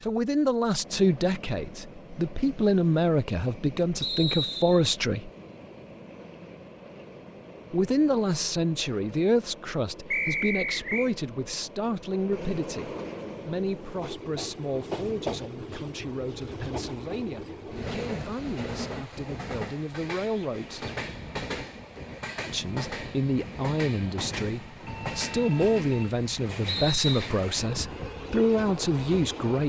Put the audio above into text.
So within the last 2 decades, the people in America have begun to think of forestry. Within the last century, the Earth's crust has been exploited with startling rapidity. Many prosperous small forges on the country roads of Pennsylvania became valueless after the building of the railroads. In the iron industry, still more the invention of the Bessemer process, threw out of use great